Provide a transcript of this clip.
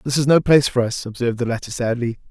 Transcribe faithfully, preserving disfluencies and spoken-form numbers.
"This is no place for us," observed the latter sadly.